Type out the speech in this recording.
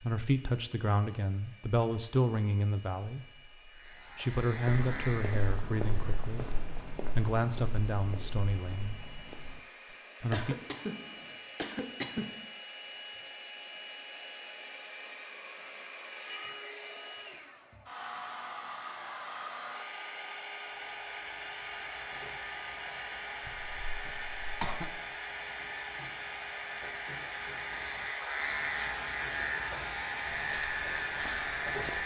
When her feet touched the ground again, the bell was still ringing in the valley. She put her hands up to her hair, breathing quickly, and glanced up and down the stony lane. When her feet...